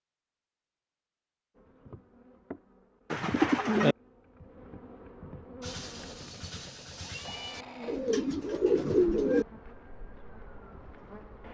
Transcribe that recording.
(no speech)